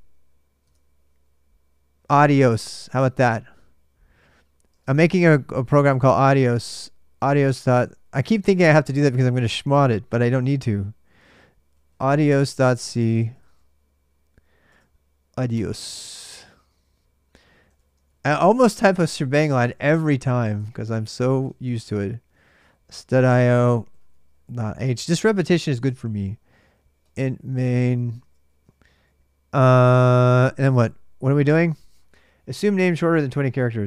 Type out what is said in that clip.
Audios. How about that? I'm making a program called Audios. Audios. I keep thinking I have to do that because I'm going to schmod it, but I don't need to. Audios.c. Audios. I almost type a shebang line every time because I'm so used to it. Stdio.h. Just repetition is good for me. Int main. And then what? What are we doing? Assume name shorter than 20 characters.